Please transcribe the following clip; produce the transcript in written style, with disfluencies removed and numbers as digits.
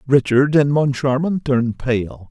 Richard and Moncharmin turned pale.